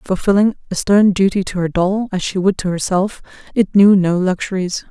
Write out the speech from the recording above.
fulfilling a stern duty to her doll as she would to herself, it knew no luxuries.